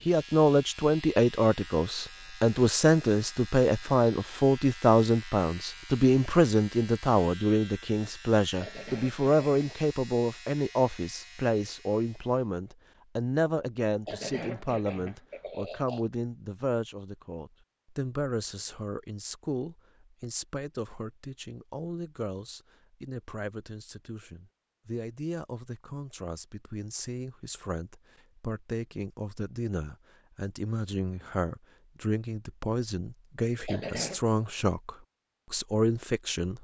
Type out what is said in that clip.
He acknowledged 28 articles, and was sentenced to pay a fine of £40,000, to be imprisoned in the Tower during the king's pleasure, to be forever incapable of any office, place, or employment, and never again to sit in parliament or come within the verge of the court. It embarrasses her in school, in spite of her teaching only girls in a private institution. The idea of the contrast between seeing his friend partaking of the dinner and imagining her drinking the poison gave him a strong shock. Or in fiction,